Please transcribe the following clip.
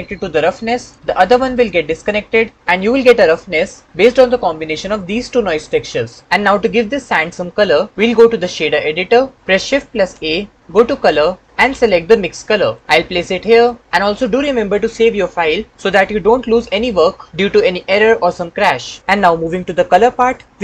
to the roughness, the other one will get disconnected, and you will get a roughness based on the combination of these two noise textures. And now to give this sand some color, we'll go to the shader editor, press Shift+A, go to color and select the mix color. I'll place it here, and also do remember to save your file so that you don't lose any work due to any error or some crash. And now moving to the color part,